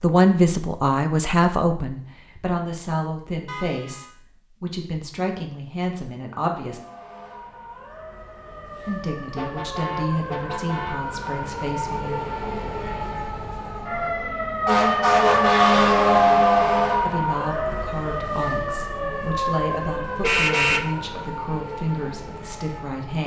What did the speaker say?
The one visible eye was half open, but on the sallow, thin face, which had been strikingly handsome in an obvious dignity which Dundee had never seen upon Spring's face before. Heavy knob of carved onyx, which lay about a foot below the reach of the curled fingers of the stiff right hand.